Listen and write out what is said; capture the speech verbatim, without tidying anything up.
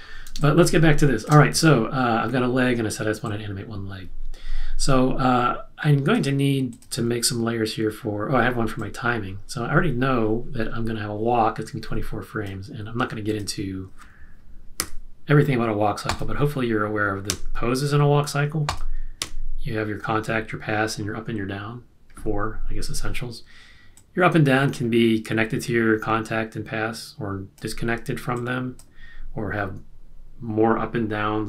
But let's get back to this. All right, so uh, I've got a leg, and I said I just want to animate one leg. So uh, I'm going to need to make some layers here for, oh, I have one for my timing. So I already know that I'm going to have a walk. It's going to be twenty-four frames, and I'm not going to get into everything about a walk cycle, but hopefully you're aware of the poses in a walk cycle. You have your contact, your pass, and your up and your down. Four, I guess, essentials. Your up and down can be connected to your contact and pass, or disconnected from them, or have more up and down